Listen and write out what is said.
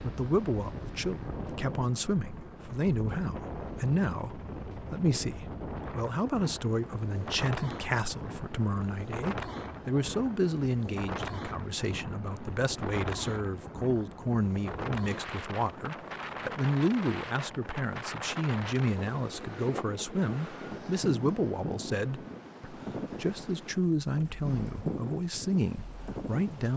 But the Wibblewobble children kept on swimming, for they knew how. And now, let me see. Well, how about a story of an enchanted castle for tomorrow night, eh? They were so busily engaged in conversation about the best way to serve cold cornmeal mixed with water that when Lulu asked her parents if she and Jimmy and Alice could go for a swim, Mrs. Wibblewobble said, "Just as true as I'm telling you, a voice singing right down